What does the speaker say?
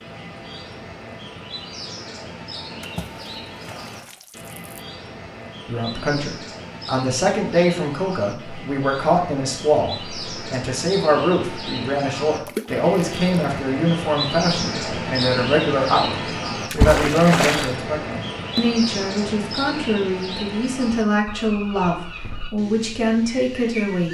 throughout the country. On the second day from Coca, we were caught in a squall, and to save our roof, we ran ashore. They always came after a uniform fashion, and at a regular hour, so that we learned when to expect them. Nature, which is contrary to this intellectual love, or which can take it away.